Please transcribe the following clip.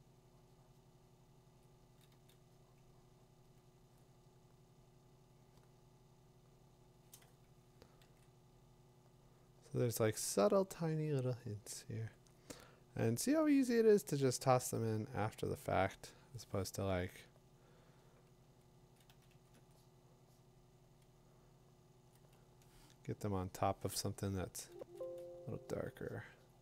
So there's like subtle tiny little hints here. And see how easy it is to just toss them in after the fact, as opposed to like get them on top of something that's a little darker.